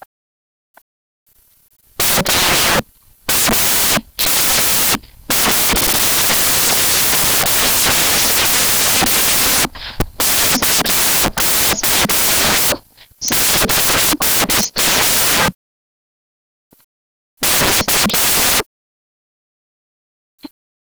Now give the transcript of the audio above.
(no speech)